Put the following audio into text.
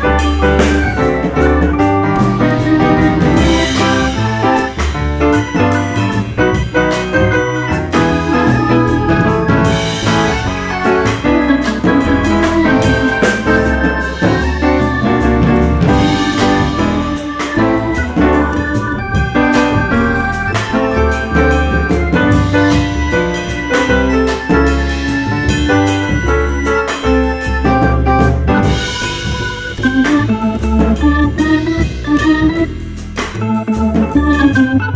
(no speech)